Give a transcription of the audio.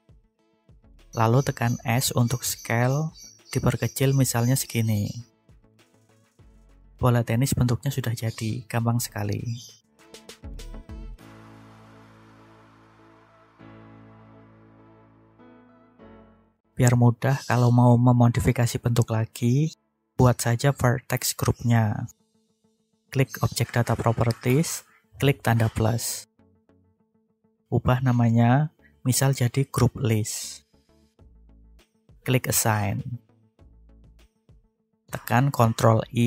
Lalu tekan S untuk scale, diperkecil misalnya segini. Bola tenis bentuknya sudah jadi, gampang sekali. Biar mudah kalau mau memodifikasi bentuk lagi, buat saja vertex groupnya. Klik Object Data Properties, klik tanda plus. Ubah namanya, misal jadi group list. Klik Assign. Tekan Ctrl I